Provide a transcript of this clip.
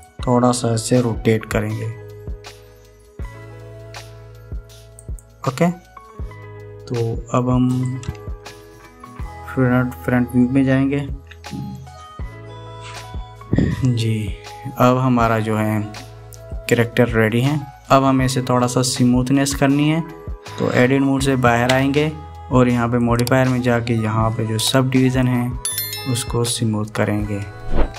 थोड़ा सा ऐसे रोटेट करेंगे। ओके, तो अब हम फ्रंट व्यू में जाएंगे जी। अब हमारा जो है कैरेक्टर रेडी है। अब हमें इसे थोड़ा सा स्मूथनेस करनी है, तो एडिट मोड से बाहर आएंगे और यहाँ पे मॉडिफायर में जाके यहाँ पे जो सब डिवीज़न है उसको स्मूथ करेंगे।